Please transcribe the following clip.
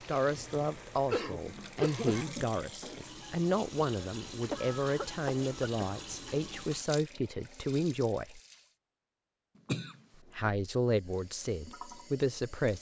Doris loved Oswald, and he Doris, and not one of them would ever attain the delights each was so fitted to enjoy. Hazel Edwards said, with a suppressed